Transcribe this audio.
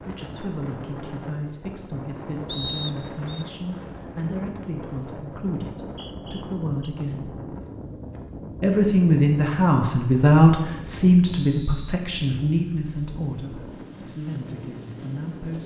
Richard Swiveller kept his eyes fixed on his visiting general examination, and directly it was concluded, took the word again. Everything within the house and without seemed to be the perfection of neatness and order. It leant against the lamp-post